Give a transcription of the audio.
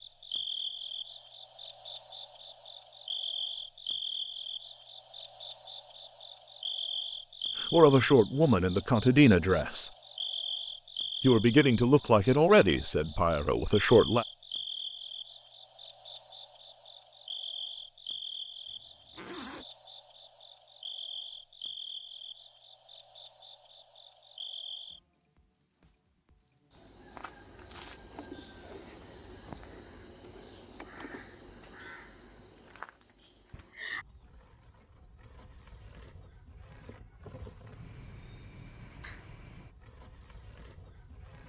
Or of a short woman in the contadina dress. "You are beginning to look like it already," said Pyro with a short laugh.